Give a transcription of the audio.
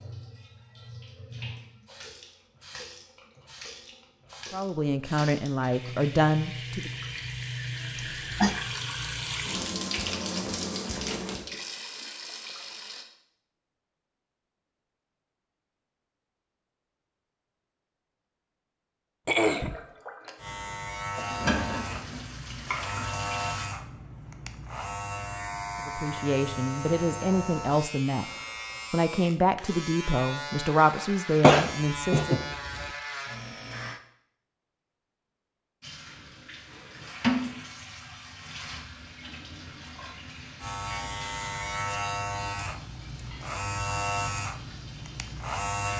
Probably encountered in life or done to the appreciation, but it is anything else than that. When I came back to the depot, Mr. Roberts was there and insisted.